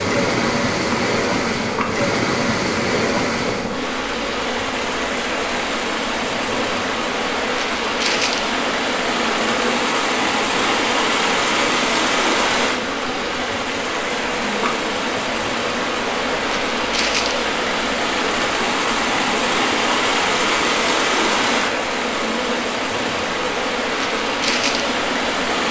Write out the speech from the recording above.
(no speech)